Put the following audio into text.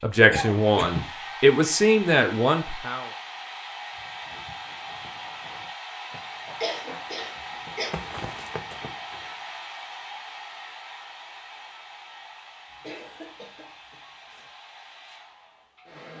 Objection 1. It would seem that one power...